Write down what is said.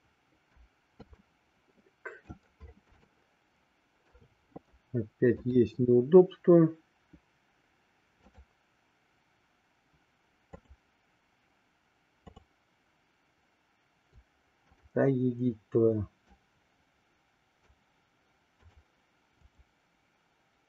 Опять есть неудобства. Таедитва.